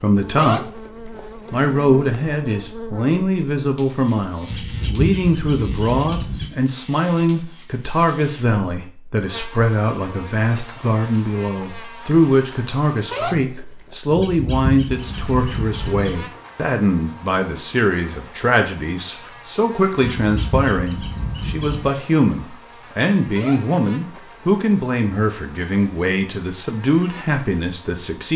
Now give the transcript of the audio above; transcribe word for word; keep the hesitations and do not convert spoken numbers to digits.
From the top, my road ahead is plainly visible for miles, leading through the broad and smiling Cattargus Valley that is spread out like a vast garden below, through which Cattargus Creek slowly winds its tortuous way. Saddened by the series of tragedies so quickly transpiring, she was but human, and being woman, who can blame her for giving way to the subdued happiness that succeeds?